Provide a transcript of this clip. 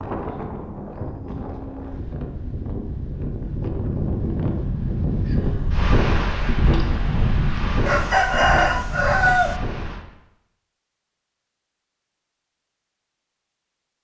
(no speech)